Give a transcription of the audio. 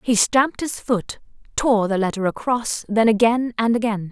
He stamped his foot, tore the letter across, then again and again.